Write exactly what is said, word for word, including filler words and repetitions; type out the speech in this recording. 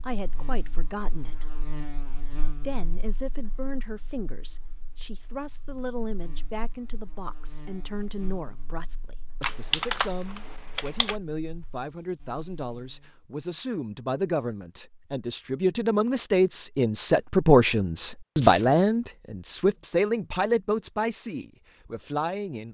I had quite forgotten it." Then, as if it burned her fingers, she thrust the little image back into the box and turned to Nora brusquely. "A specific sum, twenty-one million five hundred thousand dollars, was assumed by the government and distributed among the states in set proportions. By land and swift-sailing pilot boats by sea were flying in